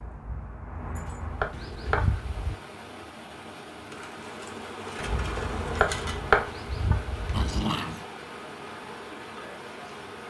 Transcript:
(no speech)